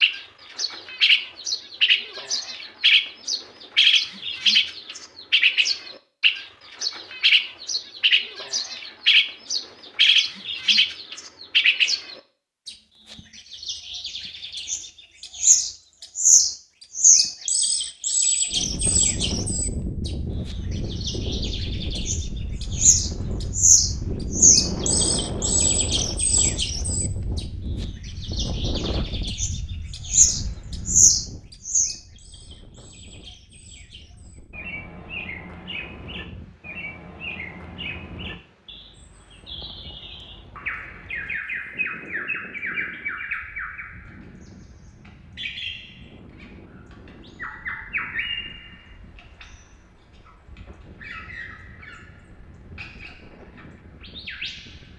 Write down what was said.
(no speech)